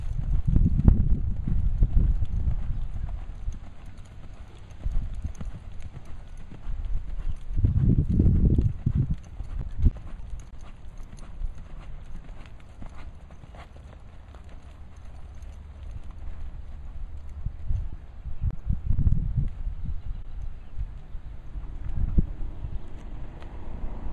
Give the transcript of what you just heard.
(no speech)